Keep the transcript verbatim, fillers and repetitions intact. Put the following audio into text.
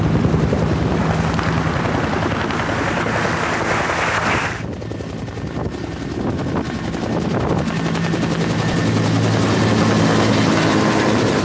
(no speech)